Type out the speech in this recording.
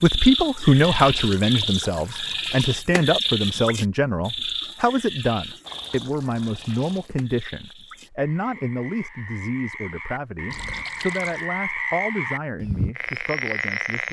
With people who know how to revenge themselves, and to stand up for themselves in general, how is it done? It were my most normal condition, and not in the least disease or depravity, so that at last all desire in me to struggle against this